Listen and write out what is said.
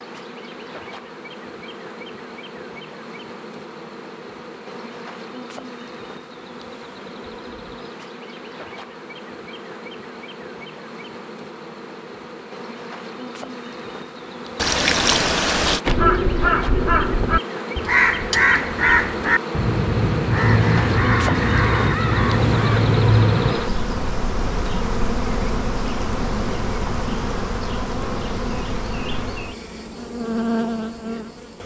(no speech)